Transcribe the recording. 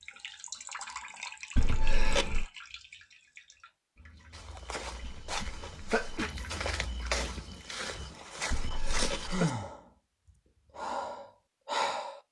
(no speech)